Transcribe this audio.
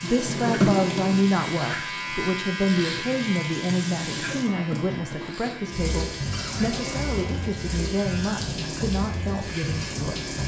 This scrap of I knew not what, but which had been the occasion of the enigmatic scene I had witnessed at the breakfast table, necessarily interested me very much, and I could not help giving it a look.